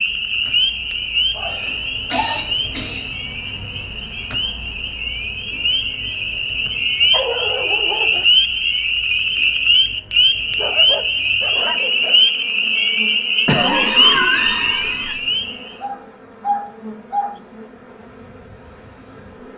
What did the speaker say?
(no speech)